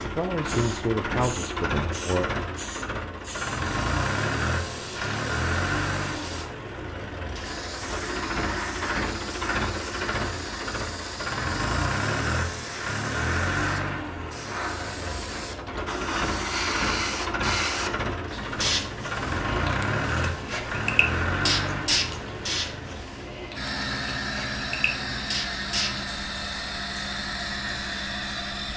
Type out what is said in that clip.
Probably some sort of houses for them, or...